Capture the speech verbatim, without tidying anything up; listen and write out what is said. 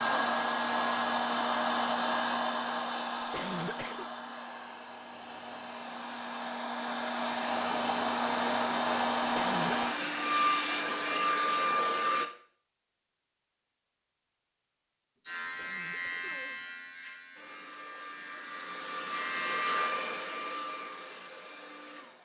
(no speech)